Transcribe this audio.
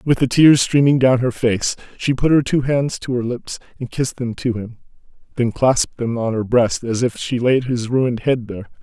With the tears streaming down her face, she put her 2 hands to her lips and kissed them to him, then clasped them on her breast as if she laid his ruined head there.